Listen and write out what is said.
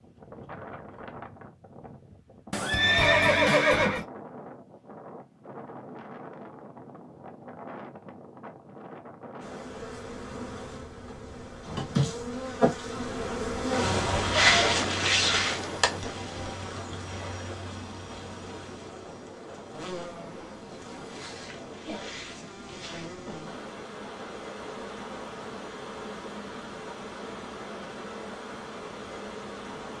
(no speech)